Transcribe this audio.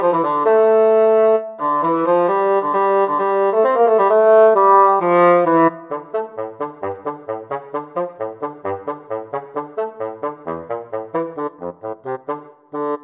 (no speech)